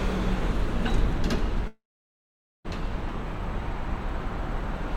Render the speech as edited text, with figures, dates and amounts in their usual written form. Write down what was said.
(no speech)